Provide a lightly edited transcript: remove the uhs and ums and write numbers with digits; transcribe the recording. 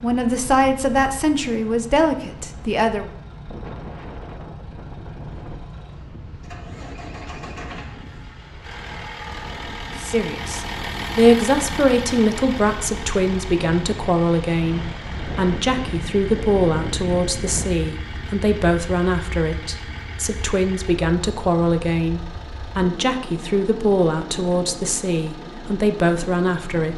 One of the sides of that century was delicate, the other. serious. The exasperating little brats of twins began to quarrel again, and Jackie threw the ball out towards the sea, and they both ran after it. The twins began to quarrel again, and Jackie threw the ball out towards the sea, and they both ran after it.